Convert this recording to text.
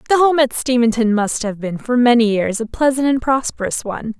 The home at Steventon must have been for many years a pleasant and prosperous one.